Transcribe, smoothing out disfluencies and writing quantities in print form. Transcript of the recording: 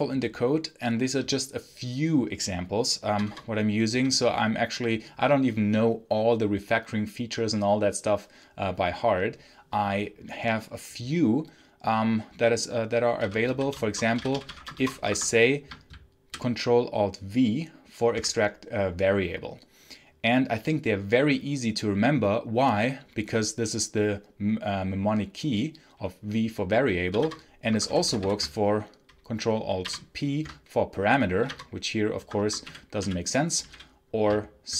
in the code, and these are just a few examples what I'm using. So I don't even know all the refactoring features and all that stuff by heart. I have a few that are available. For example, if I say Control-Alt-V for extract a variable. And I think they're very easy to remember. Why? Because this is the mnemonic key of V for variable, and this also works for Control-Alt-P for parameter, which here of course doesn't make sense, or